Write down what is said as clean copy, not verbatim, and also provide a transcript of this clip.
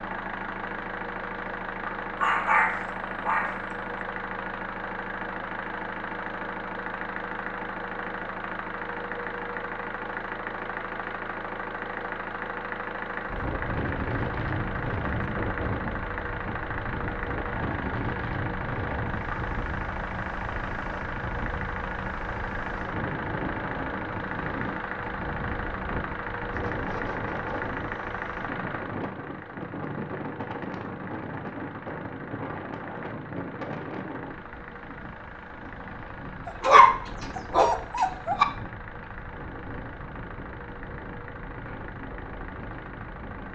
(no speech)